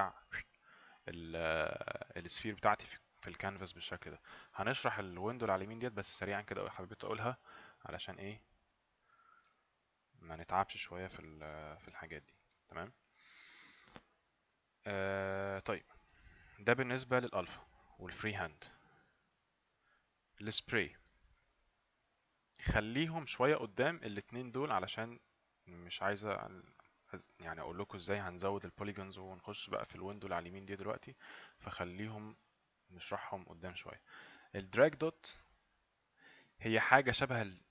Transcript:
السفير بتاعتي في الكانفاس بالشكل ده. هنشرح الويندو اللي على اليمين ديت بس سريعا كده، حبيت اقولها علشان ايه ما نتعبش شويه في الحاجات دي. تمام. طيب ده بالنسبه للالفا والفري هاند. السبراي خليهم شويه قدام الاتنين دول علشان مش عايزه يعني اقول لكم ازاي هنزود البوليجونز ونخش بقى في الويندو اللي على اليمين دي دلوقتي، فخليهم نشرحهم قدام شويه. الدراج دوت هي حاجه شبه